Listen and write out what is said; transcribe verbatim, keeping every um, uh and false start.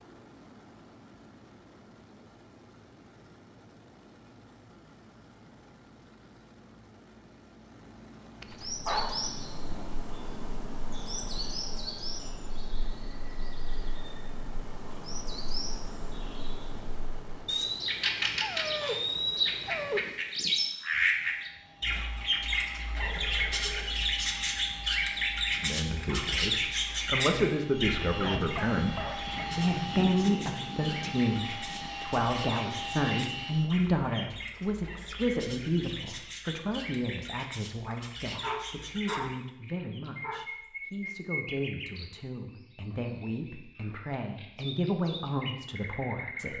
Then the food goes. Unless it is the discovery of her parents. We had a family of thirteen, twelve gallant sons, and one daughter who was exquisitely beautiful. For twelve years after his wife's death, the king grieved very much. He used to go daily to her tomb, and there weep and pray and give away alms to the poor.